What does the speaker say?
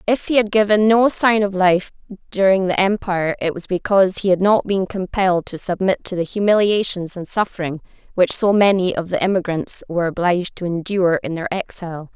If he had given no sign of life during the empire, it was because he had not been compelled to submit to the humiliations and suffering which so many of the immigrants were obliged to endure in their exile.